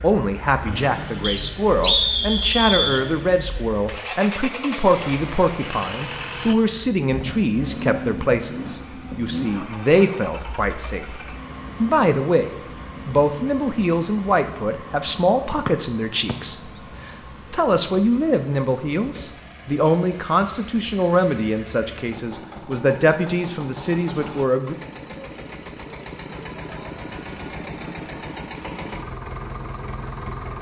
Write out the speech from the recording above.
Only Happy Jack the Gray Squirrel and Chatterer the Red Squirrel and Prickly Porky the Porcupine, who were sitting in trees, kept their places. You see, they felt quite safe. By the way, both Nimbleheels and Whitefoot have small pockets in their cheeks. Tell us where you live, Nimbleheels. The only constitutional remedy in such cases was that deputies from the cities which were